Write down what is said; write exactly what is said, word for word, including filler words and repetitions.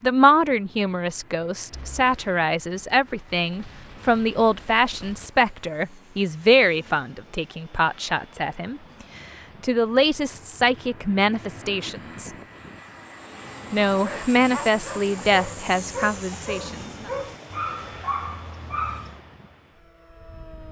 The modern humorous ghost satirizes everything from the old-fashioned specter, he's very fond of taking pot shots at him, to the latest psychic manifestations. No, manifestly death has compensations.